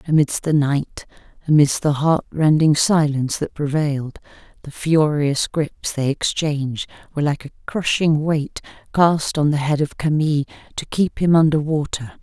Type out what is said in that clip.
Amidst the night, amidst the heart-rending silence that prevailed, the furious grips they exchanged were like a crushing weight cast on the head of Camille to keep him under water.